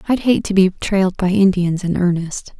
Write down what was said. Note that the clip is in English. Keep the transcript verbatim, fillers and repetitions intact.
I'd hate to be trailed by Indians in earnest.